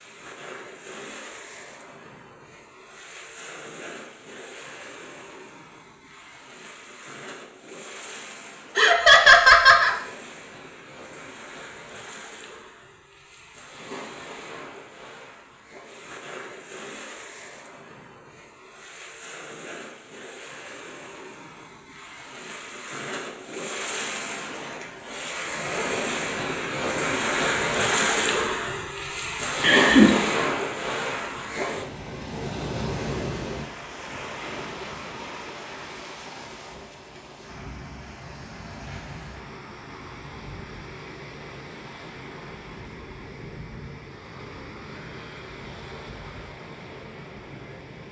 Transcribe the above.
(no speech)